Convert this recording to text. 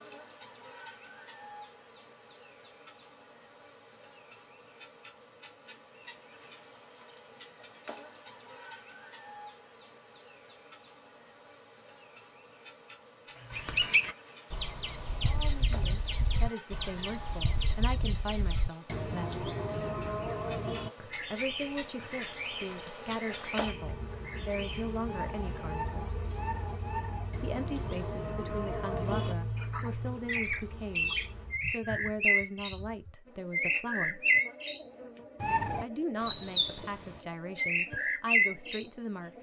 That is the same word for, and I confine myself to that. Everything which exists being a scattered carnival, there is no longer any carnival. The empty spaces between the candelabra were filled in with bouquets, so that where there was not a light, there was a flower. I do not make a pack of gyrations. I go straight to the mark,